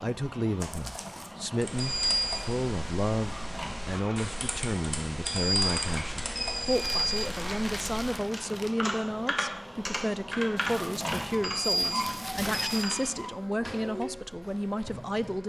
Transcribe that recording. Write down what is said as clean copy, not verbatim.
I took leave of her, smitten, full of love, and almost determined on declaring my passion. Thought Basil of a younger son of old Sir William Bernard's, who preferred a cure of bodies to a cure of souls, and actually insisted on working in a hospital when he might have idled